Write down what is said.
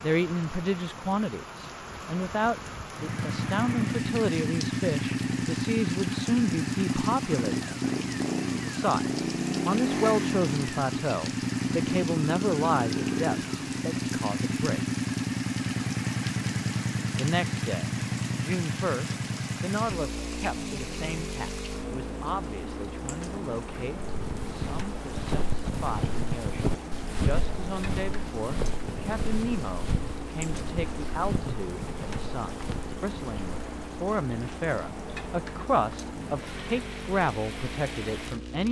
They're eaten in prodigious quantities, and without the astounding fertility of these fish, the seas would soon be depopulated. Besides, on this well-chosen plateau, the cable never lies at depths that could cause a break. The next day, June 1st, the Nautilus kept to the same tack. It was obviously trying to locate some precise spot in the ocean. Just as on the day before, Captain Nemo came to take the altitude of the sun, bristling with foraminifera. A crust of caked gravel protected it from any